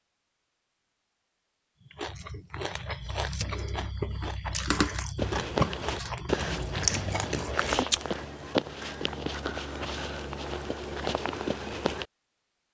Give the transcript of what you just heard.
(no speech)